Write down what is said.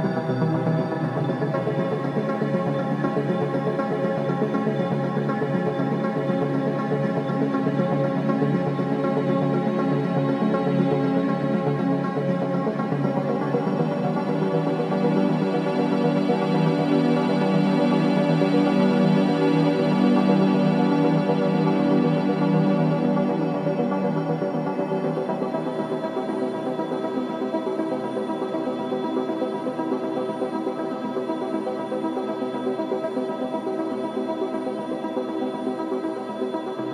(no speech)